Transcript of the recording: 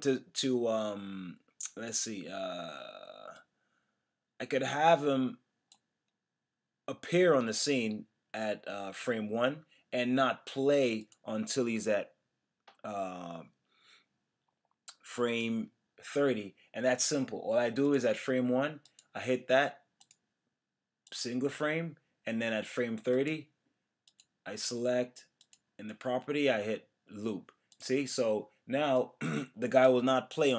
let's see, I could have him appear on the scene at frame 1 and not play until he's at frame 30, and that's simple. All I do is at frame 1, I hit that single frame, and then at frame 30, I select in the property, I hit loop. See, so now the guy will not play